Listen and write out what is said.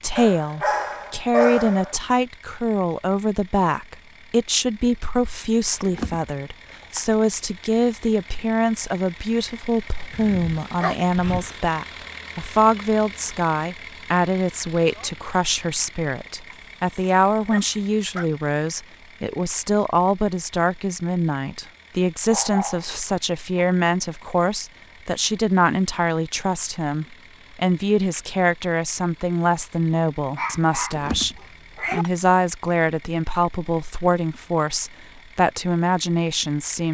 tail carried in a tight curl over the back. It should be profusely feathered, so as to give the appearance of a beautiful plume on the animal's back. A fog-veiled sky added its weight to crush her spirit. At the hour when she usually rose, it was still all but as dark as midnight. The existence of such a fear meant, of course, that she did not entirely trust him, and viewed his character as something less than noble. His mustache and his eyes glared at the impalpable thwarting force that to imagination seemed